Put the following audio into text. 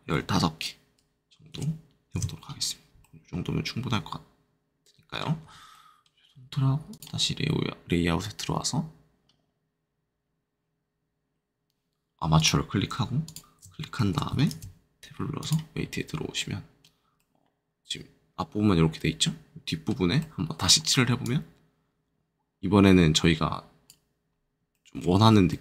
15개 정도 해보도록 하겠습니다. 이 정도면 충분할 것 같으니까요. 컨트롤하고 다시 레이아웃에 들어와서 아마추어를 클릭하고 클릭한 다음에 탭을 눌러서 웨이트에 들어오시면 지금 앞부분만 이렇게 돼 있죠? 뒷부분에 한번 다시 칠을 해보면 이번에는 저희가 좀 원하는